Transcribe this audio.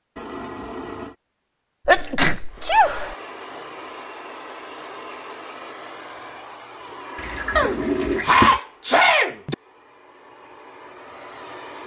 (no speech)